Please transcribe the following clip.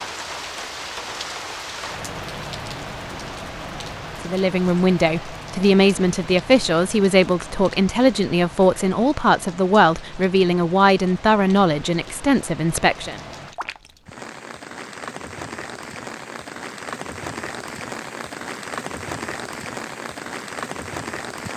To the living room window. To the amazement of the officials, he was able to talk intelligently of forts in all parts of the world, revealing a wide and thorough knowledge and extensive inspection.